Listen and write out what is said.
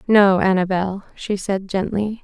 No, Annabelle, she said gently.